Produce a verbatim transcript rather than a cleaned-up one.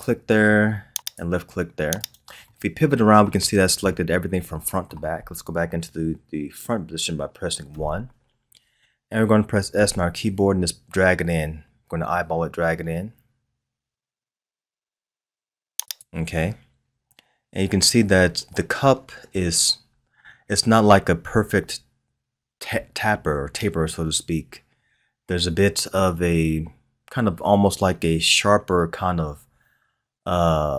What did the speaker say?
click there and left click there. If we pivot around, we can see that I selected everything from front to back. Let's go back into the, the front position by pressing one. And we're going to press S on our keyboard and just drag it in. I'm going to eyeball it, drag it in. Okay. And you can see that the cup is, it's not like a perfect tapper or taper, so to speak. There's a bit of a kind of almost like a sharper kind of uh,